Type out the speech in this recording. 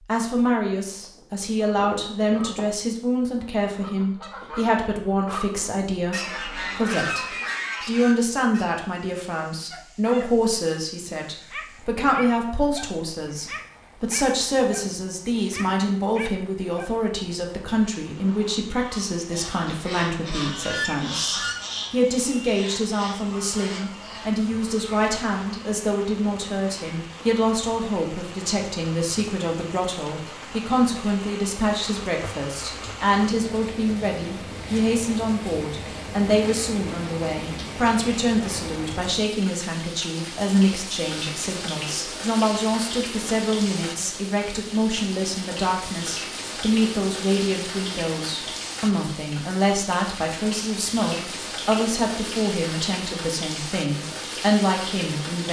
As for Marius, as he allowed them to dress his wounds and care for him, he had but one fixed idea: Cosette. "Do you understand that, my dear Franz? No horses," he said. "But can't we have post horses?" But such services as these might involve him with the authorities of the country in which he practices this kind of philanthropy, said Franz. He had disengaged his arm from the sling, and he used his right hand as though it did not hurt him. He had lost all hope of detecting the secret of the grotto. He consequently dispatched his breakfast, and, his boat being ready, he hastened on board, and they were soon under way. Franz returned the salute by shaking his handkerchief as an exchange of signals. Jean Valjean stood for several minutes, erected motionless in the darkness, beneath those radiant windows, for nothing, unless that, by traces of smoke, others had before him attempted the same thing, and like him in vain.